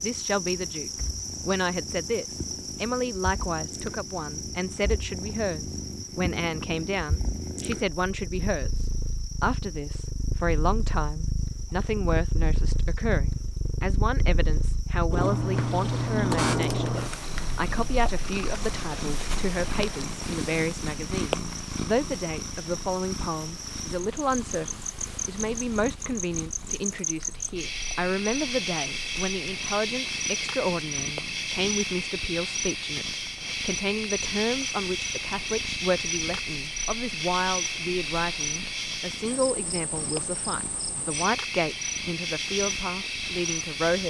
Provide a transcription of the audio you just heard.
This shall be the Duke." When I had said this, Emily likewise took up one, and said it should be hers. When Anne came down, she said one should be hers. After this, for a long time, nothing worth noticed occurring. As one evidence how Wellesley haunted her imagination, I copy out a few of the titles to her papers in the various magazines. Though the date of the following poem is a little uncertain, it may be most convenient to introduce it here. I remember the day when the intelligent extraordinary came with Mr. Peel's speech in it, containing the terms on which the Catholics were to be left in. Of this wild, weird writing, a single example will suffice. The white gate into the field path leading to Roe Hill